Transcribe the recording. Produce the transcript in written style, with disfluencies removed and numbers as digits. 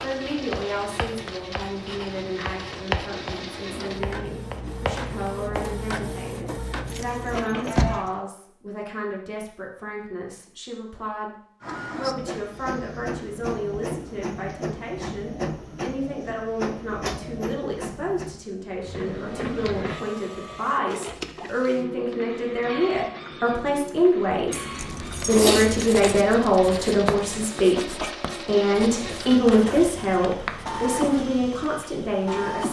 Maybe we all seem to have committed an act of impertinence and severity, which Chloe hesitated. But after a moment's pause, with a kind of desperate frankness, she replied, "Well, but you affirm that virtue is only elicited by temptation, and you think that a woman cannot be too little exposed to temptation, or too little acquainted with vice, or anything connected therewith, or placed endways, in order to give a better hold to the horse's feet. And, even with this help, there seemed to be a constant danger of